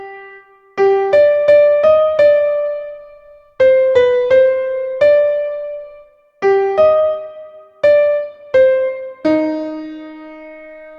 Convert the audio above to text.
(no speech)